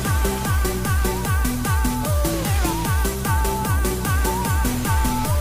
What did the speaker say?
(no speech)